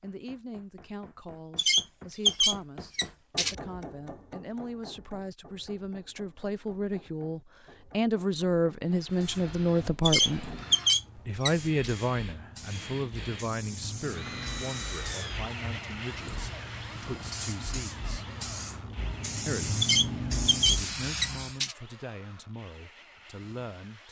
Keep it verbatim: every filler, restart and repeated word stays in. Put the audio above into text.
In the evening the Count called, as he had promised, at the convent, and Emily was surprised to perceive a mixture of playful ridicule and of reserve in his mention of the north apartment. "If I be a diviner, and full of the divining spirit that wandereth on high mountain ridges twixt two seas, verily, it is no commandment for today and tomorrow to learn